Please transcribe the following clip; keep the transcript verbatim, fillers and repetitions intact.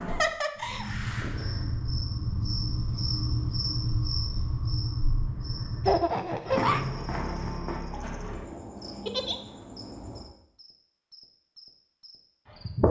(no speech)